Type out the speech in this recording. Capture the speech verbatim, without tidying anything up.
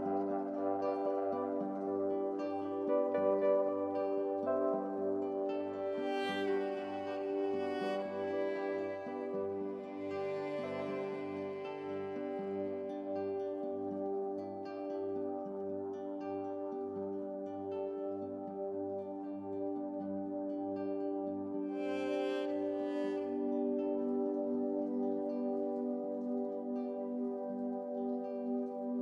(no speech)